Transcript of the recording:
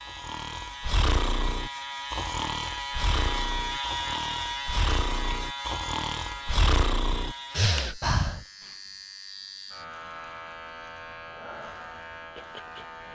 (no speech)